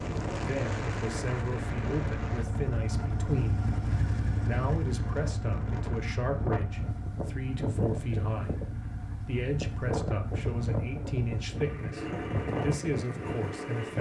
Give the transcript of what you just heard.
Then it was several feet open with thin ice between. Now it is pressed up into a sharp ridge 3 to 4 feet high. The edge pressed up shows an 18-inch thickness. This is, of course, an effect